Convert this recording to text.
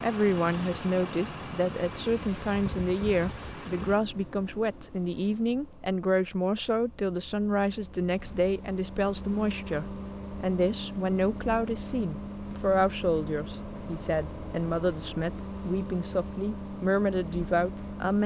Everyone has noticed that at certain times in the year, the grass becomes wet in the evening and grows more so till the sun rises the next day and dispels the moisture. And this when no cloud is seen. "For our soldiers," he said, and Mother De Smet, weeping softly, murmured a devout "Amen."